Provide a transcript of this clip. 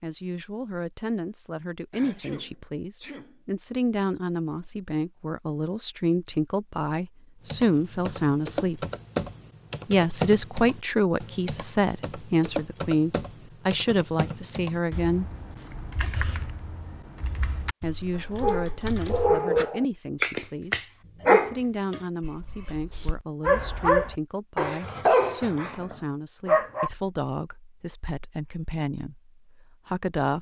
As usual, her attendants let her do anything she pleased, and sitting down on a mossy bank where a little stream tinkled by, soon fell sound asleep. "Yes, it is quite true what Kee'see said," answered the Queen. "I should have liked to see her again." As usual, her attendants let her do anything she pleased, and sitting down on a mossy bank where a little stream tinkled by, soon fell sound asleep. Faithful dog, his pet and companion. Hakadah